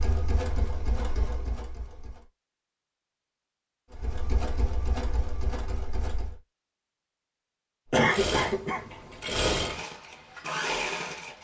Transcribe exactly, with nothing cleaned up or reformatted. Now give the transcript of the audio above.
(no speech)